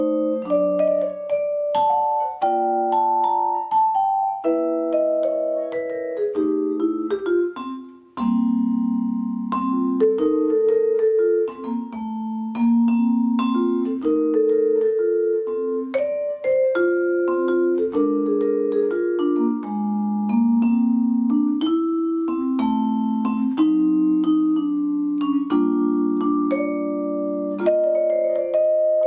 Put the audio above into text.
(no speech)